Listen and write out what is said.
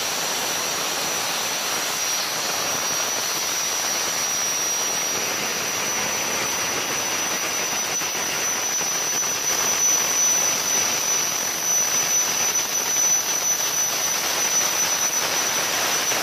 (no speech)